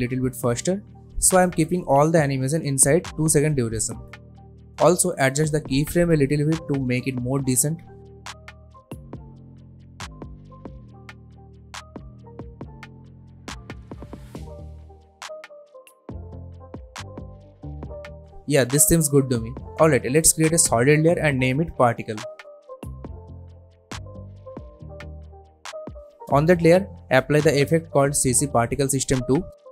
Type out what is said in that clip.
little bit faster. So I am keeping all the animation inside 2 second duration. Also adjust the keyframe a little bit to make it more decent. Yeah, this seems good to me. Alright, let's create a solid layer and name it particle. On that layer, apply the effect called CC Particle System 2.